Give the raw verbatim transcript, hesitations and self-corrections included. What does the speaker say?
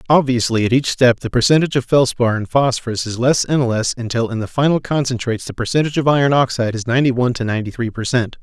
Obviously, at each step, the percentage of feldspar and phosphorus is less and less until in the final concentrates the percentage of iron oxide is ninety-one to ninety-three percent.